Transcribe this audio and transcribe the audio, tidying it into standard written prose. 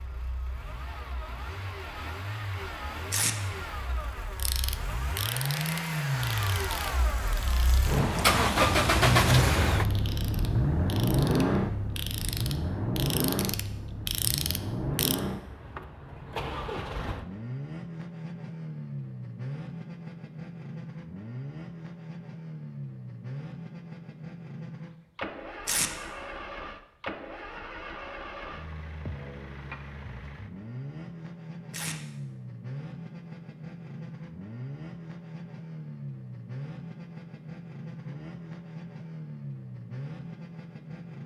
(no speech)